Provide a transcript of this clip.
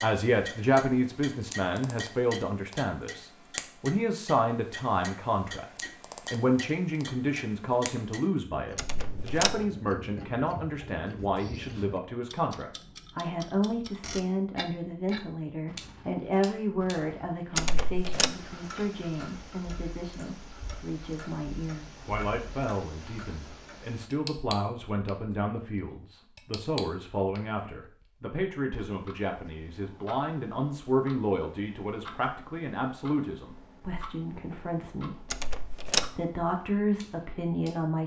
As yet, the Japanese businessman has failed to understand this. When he has signed a time contract, and when changing conditions cause him to lose by it, the Japanese merchant cannot understand why he should live up to his contract. I have only to stand under the ventilator, and every word of the conversation between Sir James and the physician reaches my ear. Twilight fell and deepened, and still the plows went up and down the fields, the sowers following after. The patriotism of the Japanese is blind and unswerving loyalty to what is practically an absolutism. Question confronts me. The doctor's opinion on my